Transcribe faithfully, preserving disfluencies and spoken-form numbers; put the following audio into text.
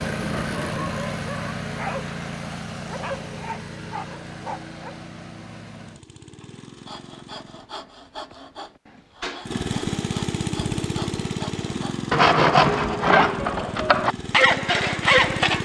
(no speech)